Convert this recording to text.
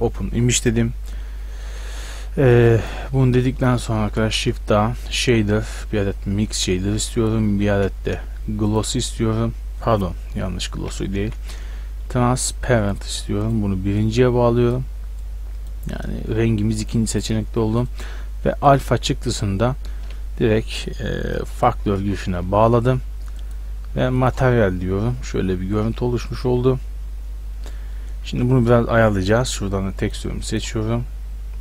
Open image dedim. Bunu dedikten sonra arkadaşlar Shift daha shader, bir adet mix shader istiyorum, bir adet de gloss istiyorum. Pardon, yanlış, gloss'u değil. Transparent istiyorum. Bunu birinciye bağlıyorum. Yani rengimiz ikinci seçenekte oldu. Ve alfa çıktısında direkt faktör girişine bağladım. Ve materyal diyorum. Şöyle bir görüntü oluşmuş oldu. Şimdi bunu biraz ayarlayacağız. Şuradan da tekstürümü seçiyorum.